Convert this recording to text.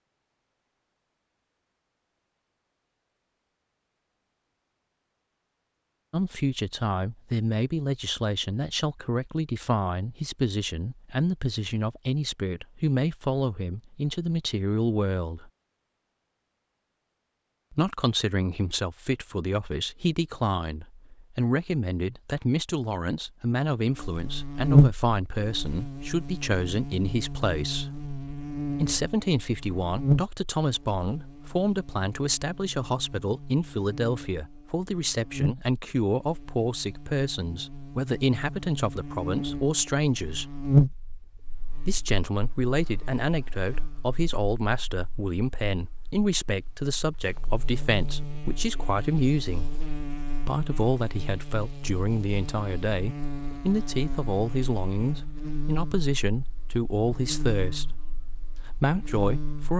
Some future time there may be legislation that shall correctly define his position and the position of any spirit who may follow him into the material world. Not considering himself fit for the office, he declined, and recommended that Mr. Lawrence, a man of influence and of a fine person, should be chosen in his place. In 1751, Dr. Thomas Bond formed a plan to establish a hospital in Philadelphia for the reception and cure of poor sick persons, whether inhabitants of the province or strangers. This gentleman related an anecdote of his old master, William Penn, in respect to the subject of defence, which is quite amusing. In spite of all that he had felt during the entire day, in the teeth of all his longings, in opposition to all his thirst, Mountjoy for